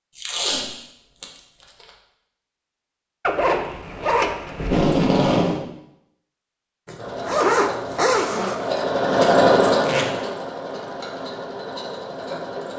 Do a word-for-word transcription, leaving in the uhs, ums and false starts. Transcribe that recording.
(no speech)